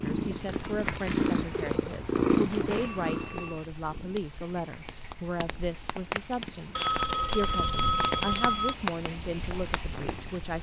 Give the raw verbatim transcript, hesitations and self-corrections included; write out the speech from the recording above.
orders he sent for a French secretary of his, whom he bade write to the Lord of La Palisse a letter, whereof this was the substance: Dear Cousin, I have this morning been to look at the breach, which I